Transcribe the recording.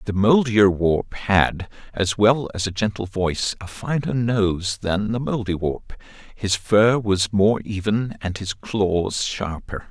The Mouldiwarp had, as well as a gentle voice, a finer nose than the Mouldiwarp. His fur was more even and his claws sharper.